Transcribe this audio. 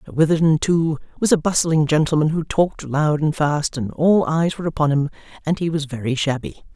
At Witherden, too, was a bustling gentleman who talked loud and fast, and all eyes were upon him, and he was very shabby.